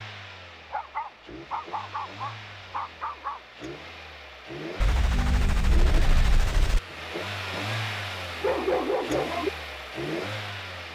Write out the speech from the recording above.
(no speech)